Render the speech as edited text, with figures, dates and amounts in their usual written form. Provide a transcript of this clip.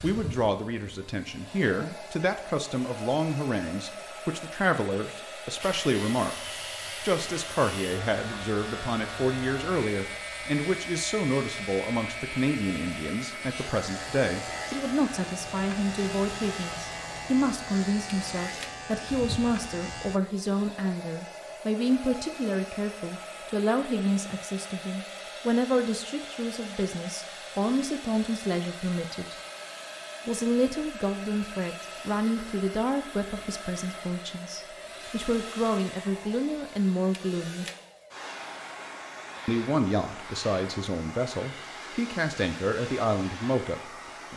We would draw the reader's attention here to that custom of long harangues which the travelers especially remarked, just as Cartier had observed upon it 40 years earlier, and which is so noticeable amongst the Canadian Indians at the present day. It would not satisfy him to avoid greetings. He must convince himself that he was master over his own anger, by being particularly careful to allow Higgins access to him whenever the strict rules of business or Mr. Thornton's leisure permitted. Was a little golden thread running through the dark web of his present fortunes, which were growing ever gloomier and more gloomy. Only one yacht besides his own vessel, he cast anchor at the island of Mocha,